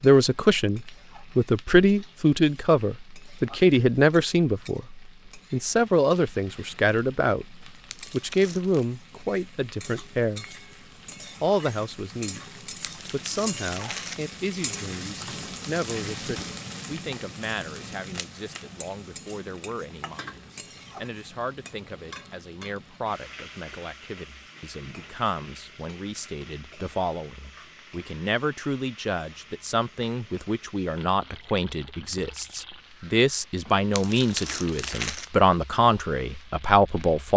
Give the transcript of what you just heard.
There was a cushion with a pretty fluted cover that Katy had never seen before, and several other things were scattered about, which gave the room quite a different air. All the house was neat, but somehow Aunt Izzie's rooms never were pretty. We think of matter as having existed long before there were any minds, and it is hard to think of it as a mere product of mental activity. It becomes, when restated, the following: we can never truly judge that something with which we are not acquainted exists. This is by no means a truism, but on the contrary, a palpable